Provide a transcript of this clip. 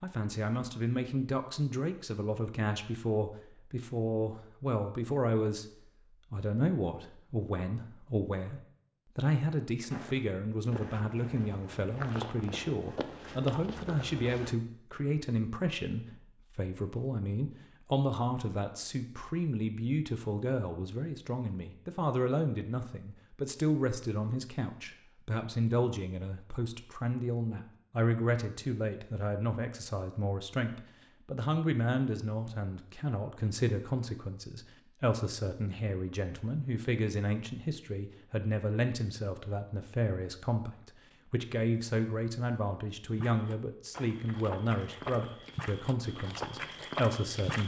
I fancy I must have been making ducks and drakes of a lot of cash before I was, I don't know what, or when, or where. That I had a decent figure and was not a bad-looking young fellow I was pretty sure, and the hope that I should be able to create an impression, favourable, I mean, on the heart of that supremely beautiful girl was very strong in me. The father alone did nothing, but still rested on his couch, perhaps indulging in a post-prandial nap. I regretted too late that I had not exercised more restraint, but the hungry man does not and cannot consider consequences, else a certain hairy gentleman who figures in ancient history had never lent himself to that nefarious compact, which gave so great an advantage to a younger but sleek and well-nourished brother. Consequences, else a certain